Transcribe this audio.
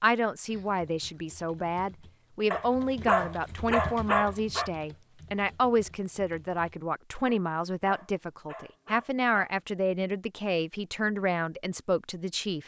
I don't see why they should be so bad. We have only gone about 24 miles each day, and I always considered that I could walk 20 miles without difficulty." Half an hour after they had entered the cave, he turned round and spoke to the chief.